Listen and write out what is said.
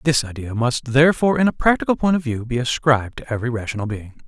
This idea must therefore, in a practical point of view, be ascribed to every rational being.